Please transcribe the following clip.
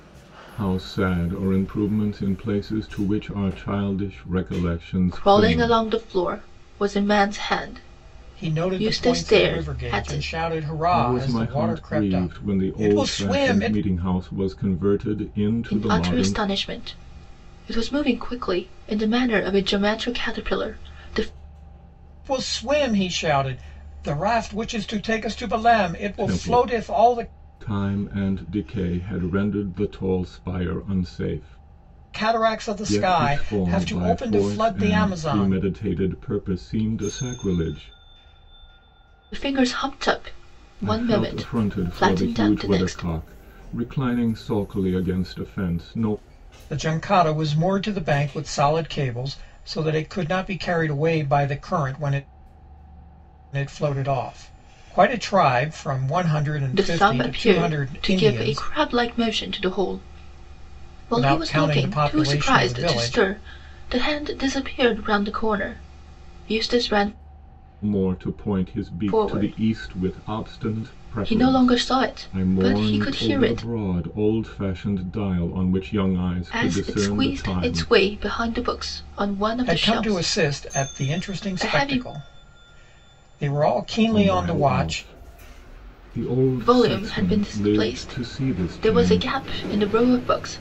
How sad are improvements in places to which our childish recollections crawling cling. Along the floor was a man's hand. He noted Eustace the points of the river gauge and shouted hurrah as the water crept up. When the old-fashioned meeting house was converted into the modern... In utter astonishment. It was moving quickly, in the manner of a geometric caterpillar. It will swim, he shouted. The raft which is to take us to Belem, it will float if all the... Time and decay had rendered the tall spire unsafe. Cataracts of the sky have to open to flood the Amazon. Premeditated purpose seemed a sacrilege. The fingers humped up, one moment, flattened down the next. Reclining sulkily against a fence, The jangada was moored to the bank with solid cables, so that it could not be carried away by the current when it floated off. Quite a tribe, from 150 to 200 to give a crab-like motion to the whole. While he was looking, too surprised to stir, the hand disappeared round the corner. Eustace ran more to point his beak forward. To the east with obstinate preference. He no longer saw it, but he could hear it. Broad, old-fashioned dial on which young eyes could discern the time. As it squeezed its way behind the books on one of the shelves. Had come to assist at the interesting spectacle. They were all keenly on the watch. The old volume had been displaced. There was a gap in the row of books